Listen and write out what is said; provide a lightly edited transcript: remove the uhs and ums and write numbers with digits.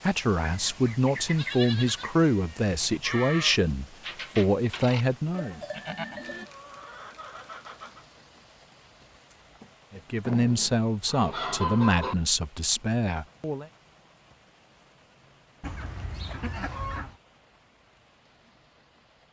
Hatteras would not inform his crew of their situation, for if they had known, they'd given themselves up to the madness of despair.